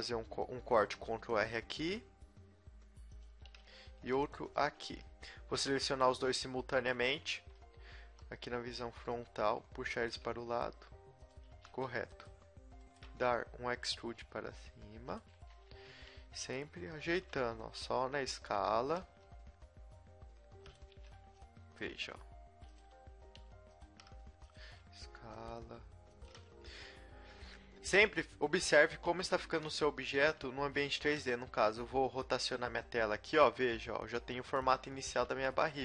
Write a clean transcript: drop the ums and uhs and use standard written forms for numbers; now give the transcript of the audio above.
fazer um corte Ctrl R aqui e outro aqui. Vou selecionar os dois simultaneamente. Aqui na visão frontal, puxar eles para o lado. Correto. Dar um extrude para cima. Sempre ajeitando, ó, só na escala. Veja, ó. Escala. Sempre observe como está ficando o seu objeto no ambiente 3D. No caso, eu vou rotacionar minha tela aqui, ó. Veja, ó, eu já tenho o formato inicial da minha barriga.